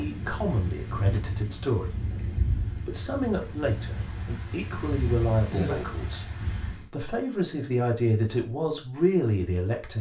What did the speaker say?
commonly accredited story, but summing up later and equally reliable records, the favours give the idea that it was really the Elector